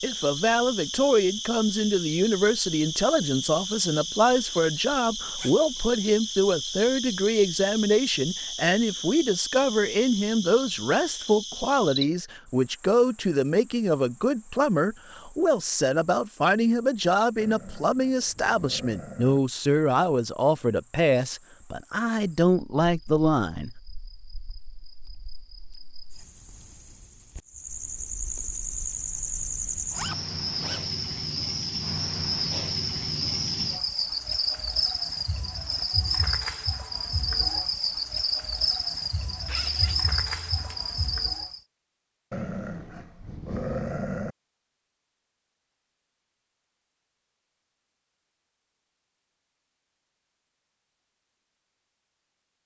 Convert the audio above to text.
If a valedictorian comes into the university intelligence office and applies for a job, we'll put him through a third-degree examination, and if we discover in him those restful qualities which go to the making of a good plumber, we'll set about finding him a job in a plumbing establishment. No, sir, I was offered a pass, but I don't like the line.